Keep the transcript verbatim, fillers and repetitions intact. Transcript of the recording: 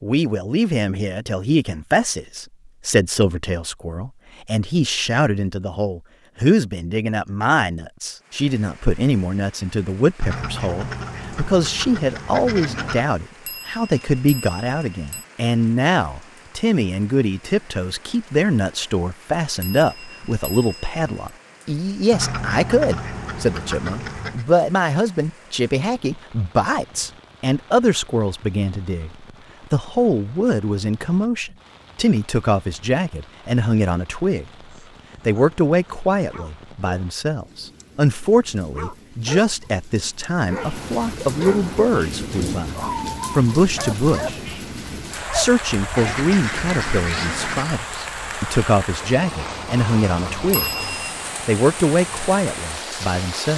"We will leave him here till he confesses," said Silvertail Squirrel, and he shouted into the hole, "Who's been digging up my nuts?" She did not put any more nuts into the woodpecker's hole because she had always doubted how they could be got out again. And now Timmy and Goody Tiptoes keep their nut store fastened up with a little padlock. "Yes, I could," said the chipmunk, "but my husband, Chippy Hackee, bites." And other squirrels began to dig. The whole wood was in commotion. Timmy took off his jacket and hung it on a twig. They worked away quietly by themselves. Unfortunately, just at this time, a flock of little birds flew by, from bush to bush, searching for green caterpillars and spiders. He took off his jacket and hung it on a twig. They worked away quietly by themselves.